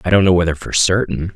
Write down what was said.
I don't know whether for certain,